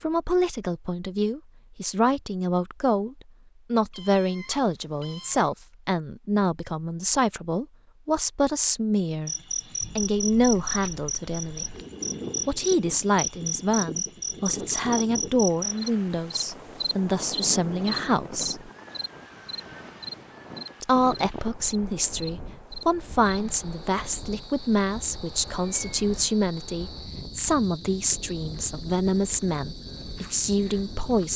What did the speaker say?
From a political point of view, his writing about gold, not very intelligible in itself and now become undecipherable, was but a smear, and gave no handle to the enemy. What he disliked in his van was its having a door and windows, and thus resembling a house. At all epochs in history, one finds in the vast liquid mass which constitutes humanity some of these streams of venomous men, exuding poison